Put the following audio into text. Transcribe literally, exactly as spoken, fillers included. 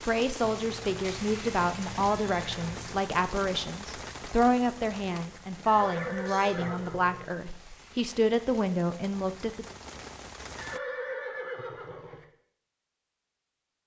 Gray soldiers' figures moved about in all directions like apparitions, throwing up their hands and falling and writhing on the black earth. He stood at the window and looked at the